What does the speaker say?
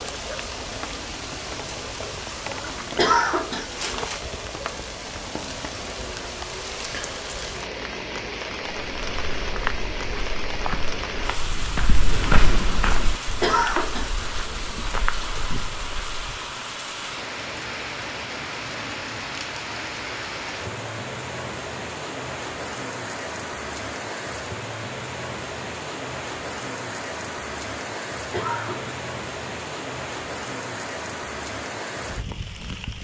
(no speech)